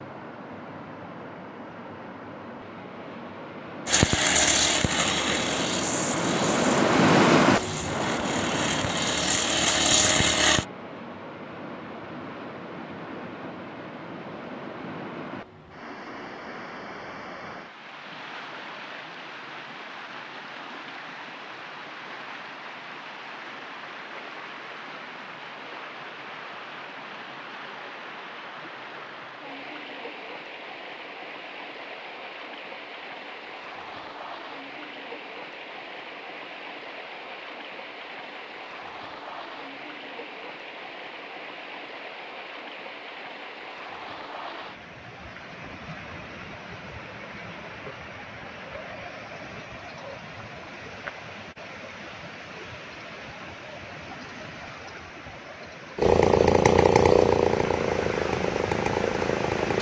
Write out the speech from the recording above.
(no speech)